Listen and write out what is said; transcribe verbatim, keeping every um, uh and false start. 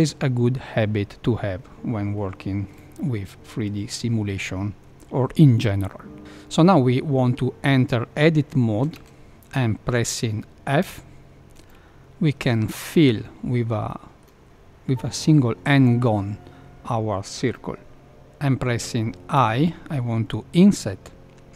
is a good habit to have when working with three D simulation or in general. So now we want to enter edit mode, and pressing F we can fill with a with a single n-gon our circle, and pressing I I want to inset